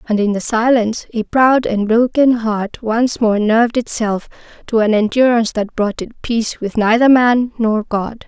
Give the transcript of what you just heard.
And in the silence, a proud and broken heart once more nerved itself to an endurance that brought it peace with neither man nor God.